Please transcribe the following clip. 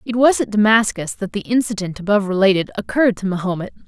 It was at Damascus that the incident above related occurred to Muhammad.